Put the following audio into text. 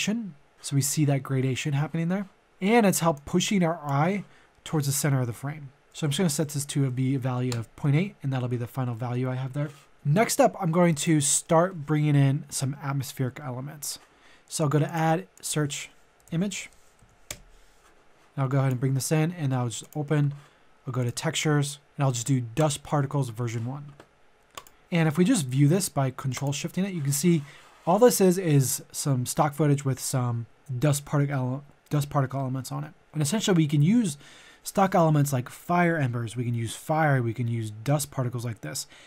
So we see that gradation happening there. And it's helped pushing our eye towards the center of the frame. So I'm just going to set this to be a value of 0.8, and that'll be the final value I have there. Next up, I'm going to start bringing in some atmospheric elements. So I'll go to add, search, image. I'll go ahead and bring this in, and I'll just open. I'll go to textures, and I'll just do dust particles version 1. And if we just view this by control shifting it, you can see all this is some stock footage with some dust particle elements on it. And essentially we can use stock elements like fire embers, we can use fire, we can use dust particles like this.